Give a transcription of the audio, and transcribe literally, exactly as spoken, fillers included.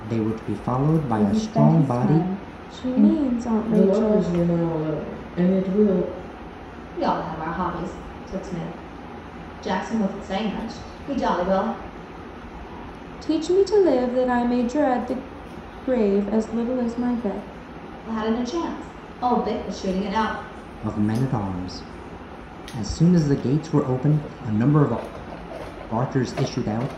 They would be followed by a strong body. She needs Aunt Rachel. And it will. We all have our hobbies, said Smith. Jackson wasn't saying much. He jolly well. Teach me to live that I may dread the grave as little as my bed. I hadn't a chance. Old Vic was shooting it out. Of men-at-arms. As soon as the gates were opened, a number of archers issued out